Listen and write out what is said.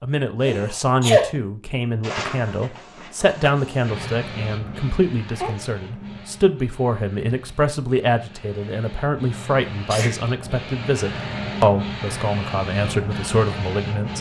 A minute later, Sonia, too, came in with the candle, set down the candlestick, and, completely disconcerted, stood before him inexpressibly agitated and apparently frightened by his unexpected visit. "Oh," Raskolnikov answered with a sort of malignant